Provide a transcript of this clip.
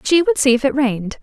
She would see if it rained.